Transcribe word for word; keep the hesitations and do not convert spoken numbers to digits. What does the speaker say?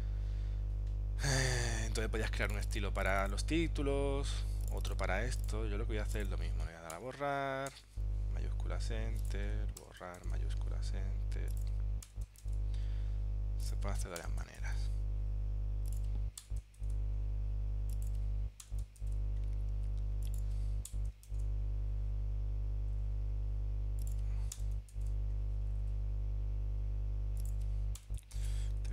Entonces podías crear un estilo para los títulos, otro para esto. Yo lo que voy a hacer es lo mismo, le voy a dar a borrar, mayúsculas enter, borrar, mayúsculas enter. Se puede hacer de varias maneras.